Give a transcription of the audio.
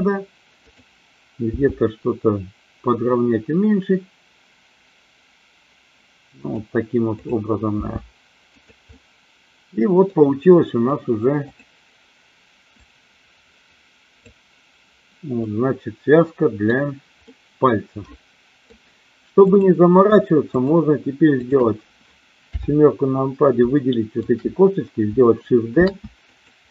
Где-то что-то подровнять, уменьшить. Вот таким вот образом. И вот получилось у нас уже, вот, значит, связка для пальцев. Чтобы не заморачиваться, можно теперь сделать семерку на ампаде, выделить вот эти косточки, сделать Shift-D